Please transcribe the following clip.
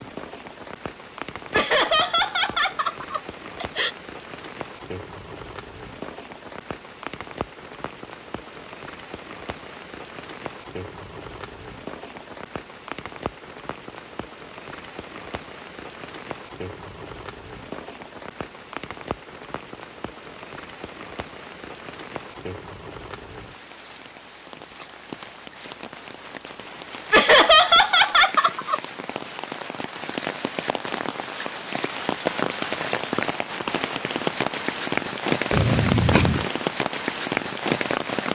(no speech)